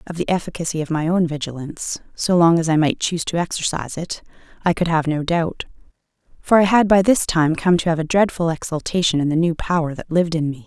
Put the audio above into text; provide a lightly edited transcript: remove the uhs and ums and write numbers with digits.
of the efficacy of my own vigilance, so long as I might choose to exercise it, I could have no doubt. For I had by this time come to have a dreadful exultation in the new power that lived in me,